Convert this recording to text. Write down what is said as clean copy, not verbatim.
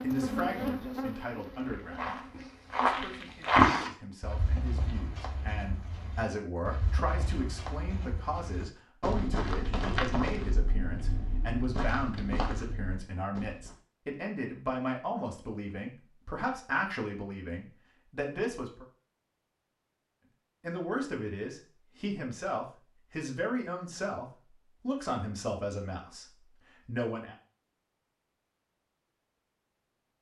In this fragment entitled Underground, this person introduces himself and his views, and, as it were, tries to explain the causes owing to which he has made his appearance and was bound to make his appearance in our midst. It ended by my almost believing, perhaps actually believing, that this was and the worst of it is, he himself, his very own self, looks on himself as a mouse. No one